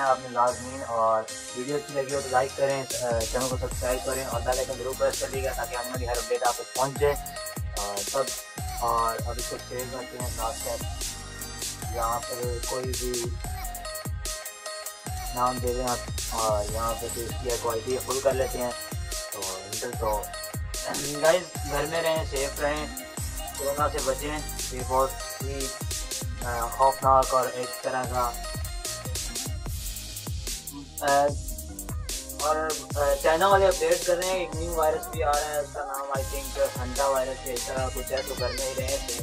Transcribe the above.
आपने लाजमीन, और वीडियो अच्छी लगी हो तो लाइक करें, चैनल को सब्सक्राइब करें और बेल आइकन जरूर प्रेस करिएगा ताकि आने वाली हर अपडेट आप तक पहुँच जाए। और अभी कुछ शेयर करते हैं खासकर यहाँ पर कोई भी नाम दे दें आप, और यहाँ पे तो इसकी क्वालिटी फुल कर लेते हैं। तो गाइस घर में रहें, सेफ रहें, कोरोना से बचें। ये बहुत ही खौफनाक और एक तरह का और चाइना वाले अपडेट कर रहे हैं, एक न्यू वायरस भी आ रहा है, उसका नाम आई थिंक हंटा वायरस है, इस तरह कुछ है। तो घर में ही रहें।